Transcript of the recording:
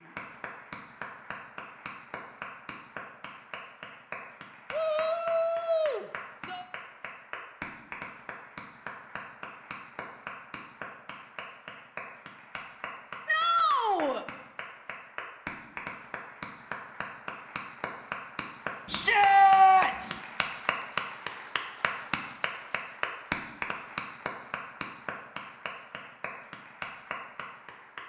No! Shit!